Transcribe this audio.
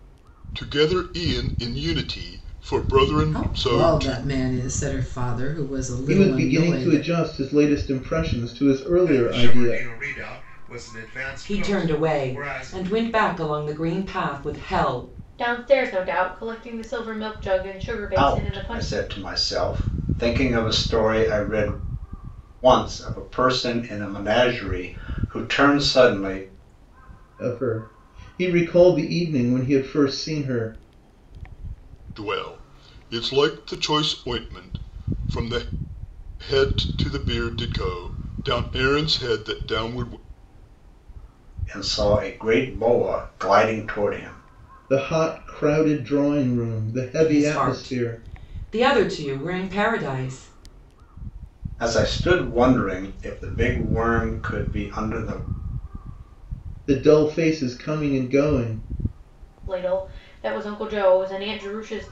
Together in unity, for brethren. How proud that man is, said her father, who was a little annoyed. He was beginning to adjust his latest impressions to his earlier idea. He turned away and went back along the green path with Hel. Downstairs, no doubt, collecting the silver milk jug and sugar basin in the punch. I said to myself, thinking of a story I read once of a person in a menagerie who turned suddenly. Of her. He recalled the evening when he had first seen her. Well, it's like the choice ointment, from the head to the beard did go, down Aaron's head that downward and saw a great boa gliding toward him. The hot, crowded drawing room, the heavy atmosphere. The other two were in paradise. As I stood wondering if the big worm could be under the dull faces coming and going. Ladle, that was Uncle Joe's, and Aunt Jerusha's